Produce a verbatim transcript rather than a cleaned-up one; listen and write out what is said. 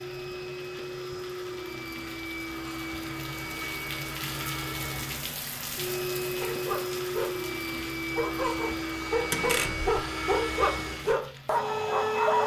(no speech)